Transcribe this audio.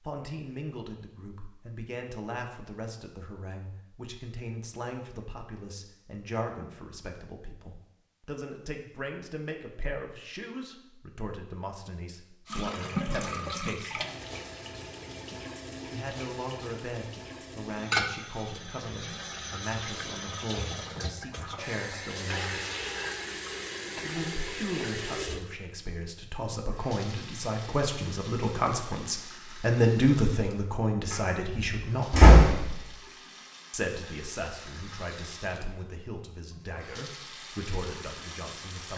Fantine mingled in the group and began to laugh with the rest of the harangue, which contained slang for the populace and jargon for respectable people. "Doesn't it take brains to make a pair of shoes?" retorted Demosthenes, swallowing a pepper in his case. He had no longer a bed, a rag that she called a coverlet, a mattress on the floor, and a seatless chair still remained. It was a peculiar custom of Shakespeare's to toss up a coin to decide questions of little consequence, and then do the thing the coin decided he should not do. "Said to the assassin who tried to stab him with the hilt of his dagger," retorted Dr. Johnson.